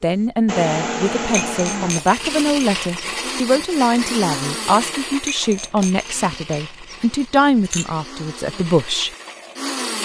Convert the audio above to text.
Then and there, with a pencil on the back of an old letter, he wrote a line to Larry asking him to shoot on next Saturday and to dine with him afterwards at the Bush.